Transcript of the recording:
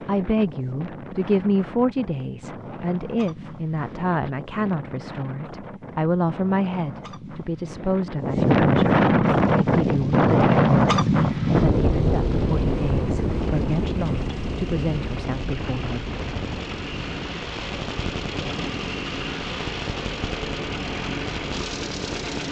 I beg you to give me 40 days, and if in that time I cannot restore it, I will offer my head to be disposed of at your pleasure. I give you little promise that at the end of the 40 days, forget not to present yourself before me.